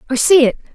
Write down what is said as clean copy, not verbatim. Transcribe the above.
I see it.